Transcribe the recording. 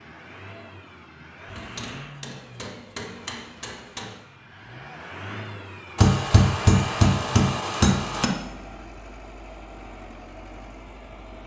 (no speech)